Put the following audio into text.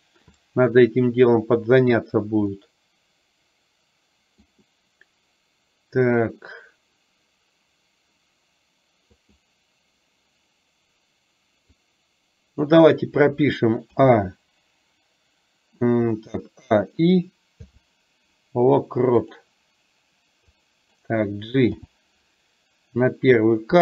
Надо этим делом подзаняться будет. Так. Ну давайте пропишем и локрот. Так, G на первый К.